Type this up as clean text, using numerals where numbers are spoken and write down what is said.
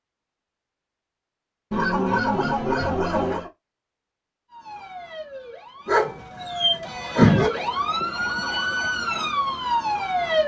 (no speech)